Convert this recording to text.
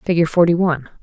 Figure 41.